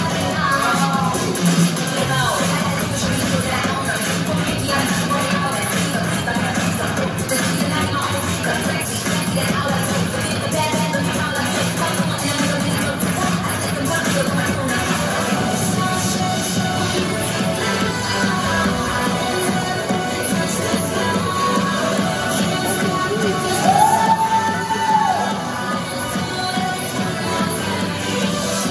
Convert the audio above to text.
(no speech)